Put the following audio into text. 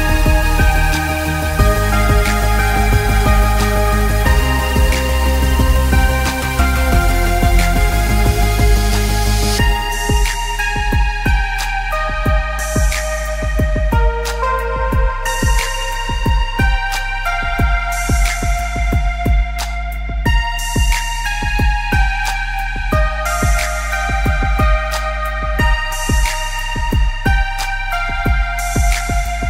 (no speech)